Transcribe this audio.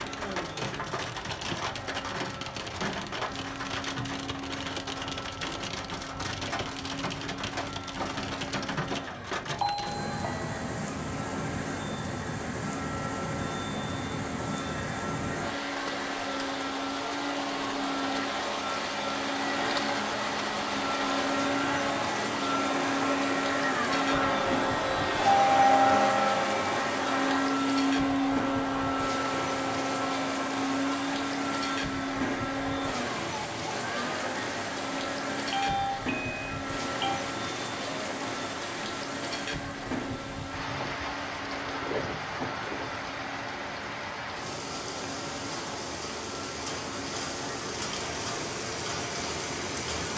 (no speech)